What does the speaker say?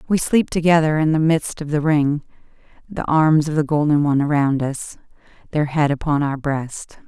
We sleep together in the midst of the ring, the arms of the Golden One around us, their head upon our breast.